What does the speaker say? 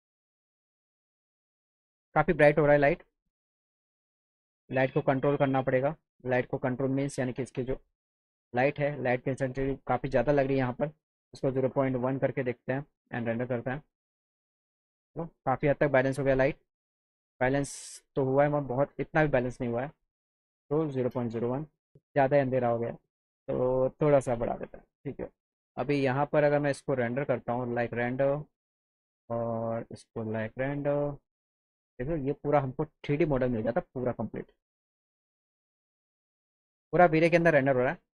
काफ़ी ब्राइट हो रहा है लाइट, लाइट को कंट्रोल करना पड़ेगा। लाइट को कंट्रोल मीन्स यानी कि इसकी जो लाइट है, लाइट की इंटेंसिटी काफ़ी ज़्यादा लग रही है यहाँ पर। इसको 0.1 करके देखते हैं एंड रेंडर करते हैं। तो काफ़ी हद तक बैलेंस हो गया लाइट, बैलेंस तो हुआ है मगर बहुत इतना भी बैलेंस नहीं हुआ है। तो 0.01 ज़्यादा अंधेरा हो गया, तो थोड़ा सा बढ़ा देता है, ठीक है। अभी यहाँ पर अगर मैं इसको रेंडर करता हूँ लाइक रेंडर और इसको लाइक रेंडर, देखो ये पूरा हमको 3D मॉडल मिल जाता पूरा कंप्लीट, पूरा वीरे के अंदर रेंडर हो रहा है।